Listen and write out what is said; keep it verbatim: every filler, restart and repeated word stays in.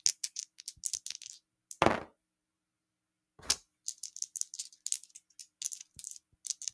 (no speech)